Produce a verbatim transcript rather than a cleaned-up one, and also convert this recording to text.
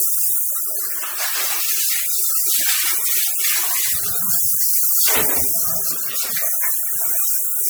(no speech)